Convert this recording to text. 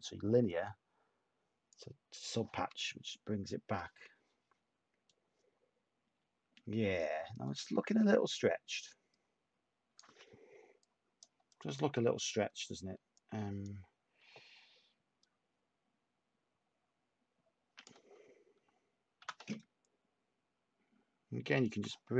so linear, so sub patch, which brings it back. Yeah, now it's looking a little stretched. Does look a little stretched, doesn't it? Again, you can just